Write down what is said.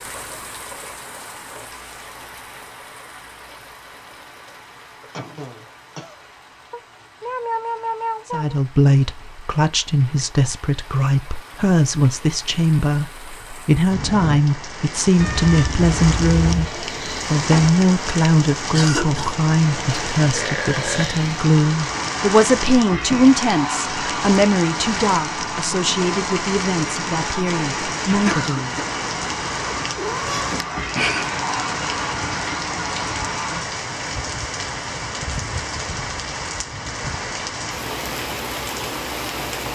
Saddle blade clutched in his desperate gripe. Hers was this chamber. In her time, it seemed to me a pleasant ruin, for then no cloud of grief or crime had cursed it with a settled gloom. It was a pain too intense, a memory too dark, associated with the events of that period. Mogador.